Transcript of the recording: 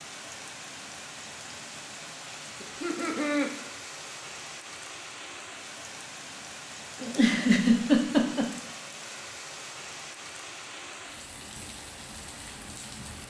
(no speech)